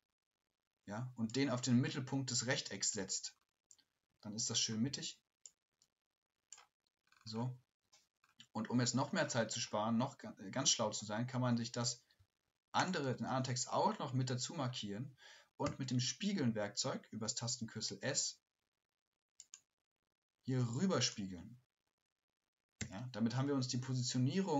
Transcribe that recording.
ja, und den auf den Mittelpunkt des Rechtecks setzt, dann ist das schön mittig. So. Und um jetzt noch mehr Zeit zu sparen, noch ganz schlau zu sein, kann man sich den anderen Text auch noch mit dazu markieren und mit dem Spiegeln-Werkzeug über das Tastenkürzel S hier rüber spiegeln. Ja, damit haben wir uns die Positionierung